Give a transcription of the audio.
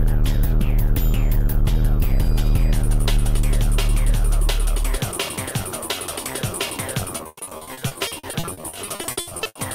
(no speech)